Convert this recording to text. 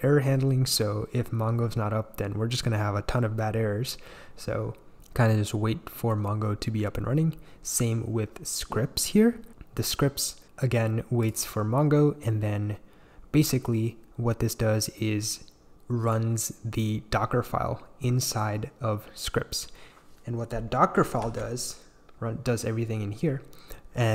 error handling. So if Mongo's not up, then we're just going to have a ton of bad errors. So kind of just wait for Mongo to be up and running. Same with scripts here. The scripts again waits for Mongo, and then basically what this does is runs the Docker file inside of scripts. And what that Docker file does everything in here.